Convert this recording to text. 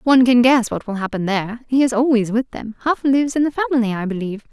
One can guess what will happen there. He is always with them. Half lives in the family, I believe.